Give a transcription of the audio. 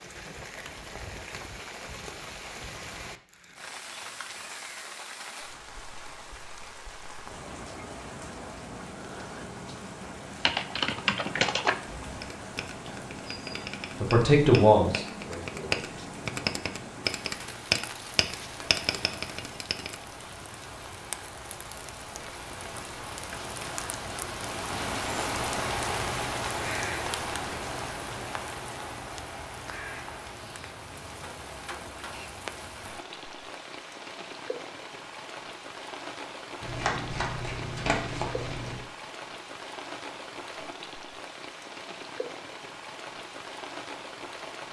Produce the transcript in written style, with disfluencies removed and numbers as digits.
Protect the walls.